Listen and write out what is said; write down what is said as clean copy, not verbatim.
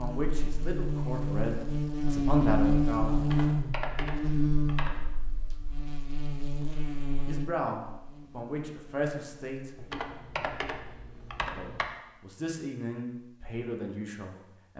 on which his little court read, as upon that of God. His brow, upon which affairs of state was this evening paler than usual,